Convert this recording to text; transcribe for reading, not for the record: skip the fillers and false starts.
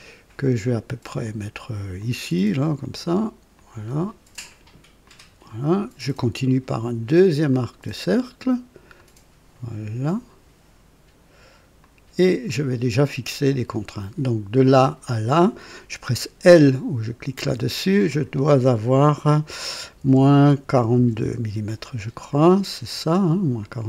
que je vais à peu près mettre ici, là, comme ça. Voilà. Voilà. Je continue par un deuxième arc de cercle. Voilà. Et je vais déjà fixer des contraintes. Donc de là à là, je presse L ou je clique là-dessus, je dois avoir moins 42 mm, je crois, c'est ça, hein, moins 42.